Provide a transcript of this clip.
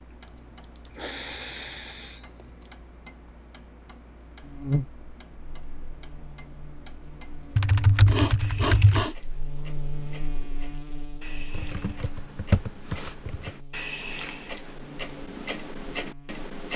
(no speech)